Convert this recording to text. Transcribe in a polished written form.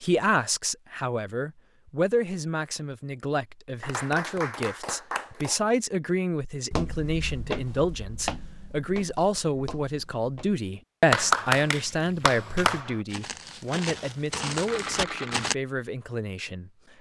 He asks, however, whether his maxim of neglect of his natural gifts, besides agreeing with his inclination to indulgence, agrees also with what is called duty. Best, I understand by a perfect duty, one that admits no exception in favor of inclination,